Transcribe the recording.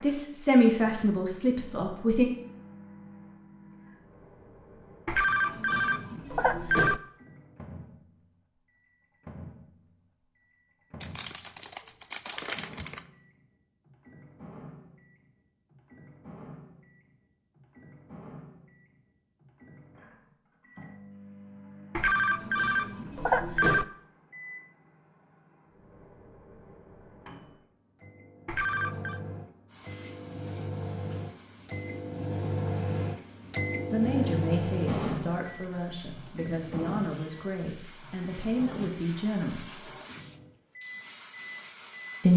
This semi-fashionable slip-slop within... The Major made haste to start for Russia because the honor was great and the payment would be generous.